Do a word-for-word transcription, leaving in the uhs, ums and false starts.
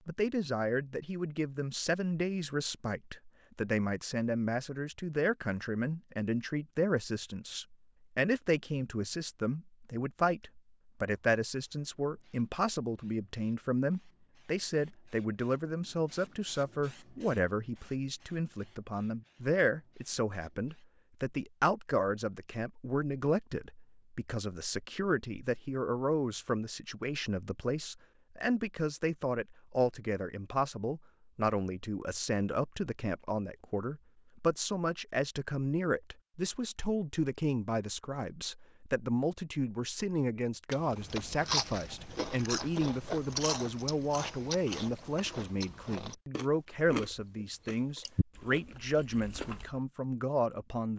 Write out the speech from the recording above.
But they desired that he would give them seven days' respite, that they might send ambassadors to their countrymen and entreat their assistance. And if they came to assist them, they would fight. But if that assistance were impossible to be obtained from them, they said they would deliver themselves up to suffer whatever he pleased to inflict upon them. There it so happened that the outguards of the camp were neglected, because of the security that here arose from the situation of the place, and because they thought it altogether impossible, not only to ascend up to the camp on that quarter, but so much as to come near it. This was told to the king by the scribes, that the multitude were sinning against God as they sacrificed, and were eating before the blood was well washed away, and the flesh was made clean. Grow careless of these things, great judgments would come from God upon them.